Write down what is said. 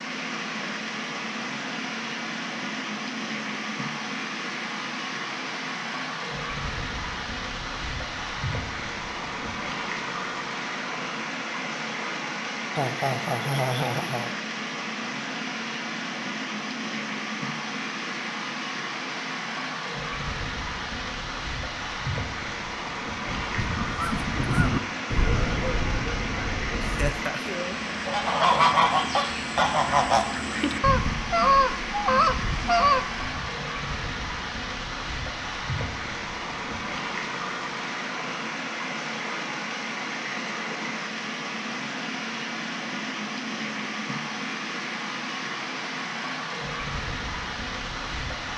(no speech)